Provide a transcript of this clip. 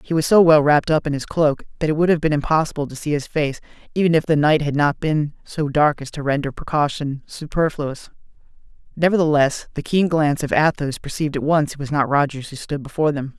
He was so well wrapped up in his cloak that it would have been impossible to see his face, even if the night had not been so dark as to render precaution superfluous. Nevertheless, the keen glance of Athos perceived at once it was not Rogers who stood before them.